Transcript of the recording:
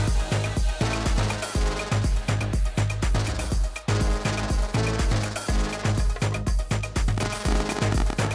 (no speech)